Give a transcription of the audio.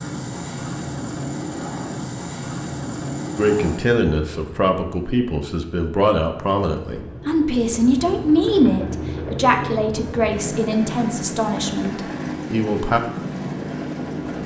Great contentedness of tropical peoples has been brought out prominently. And Pearson, you don't mean it, ejaculated Grace in intense astonishment. He will